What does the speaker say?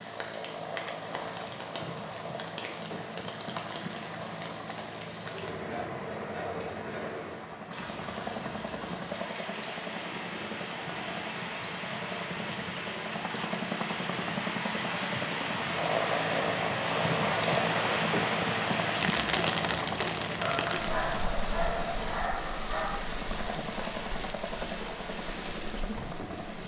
(no speech)